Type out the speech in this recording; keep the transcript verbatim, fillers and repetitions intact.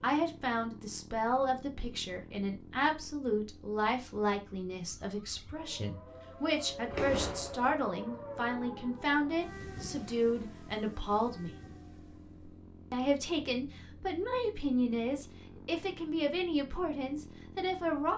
I had found the spell of the picture in an absolute life likeliness of expression, which, at first startling, finally confounded, subdued, and appalled me. I have taken, but my opinion is, if it can be of any importance, that if a raw